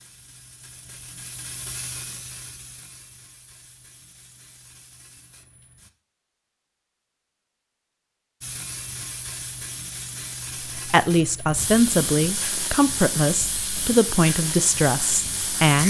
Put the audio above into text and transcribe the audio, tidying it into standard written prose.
At least ostensibly comfortless to the point of distress, and